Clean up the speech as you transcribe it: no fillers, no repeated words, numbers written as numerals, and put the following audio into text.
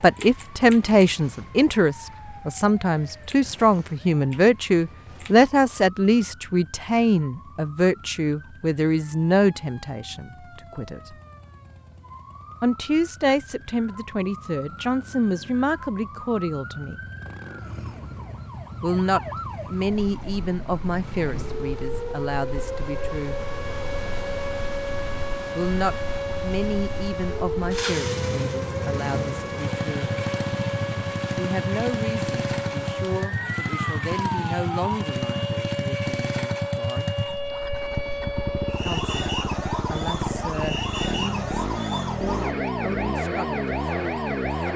But if temptations of interest are sometimes too strong for human virtue, let us at least retain a virtue where there is no temptation to quit it. On Tuesday, September the 23rd, Johnson was remarkably cordial to me. Will not many even of my fairest readers allow this to be true? Will not many even of my fairest readers allow this to be true? We have no reason to be sure that we shall then be no longer liable to reckon against God. Johnson. Alas, sir, these are all only structures.